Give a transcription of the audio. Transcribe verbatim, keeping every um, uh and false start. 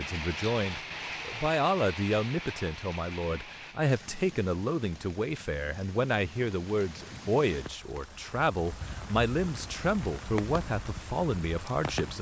and rejoined, "By Allah the Omnipotent, O my lord, I have taken a loathing to wayfare, and when I hear the words voyage or travel, my limbs tremble for what hath befallen me of hardships